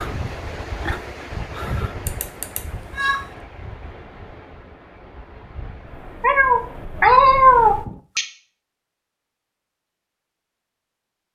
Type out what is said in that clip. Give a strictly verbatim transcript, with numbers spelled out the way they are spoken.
(no speech)